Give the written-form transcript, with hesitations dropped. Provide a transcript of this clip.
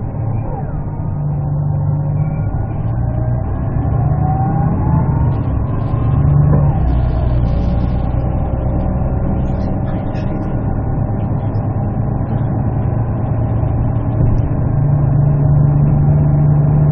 (no speech)